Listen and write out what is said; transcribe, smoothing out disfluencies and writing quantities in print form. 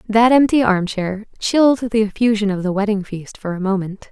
That empty armchair chilled the effusion of the wedding feast for a moment.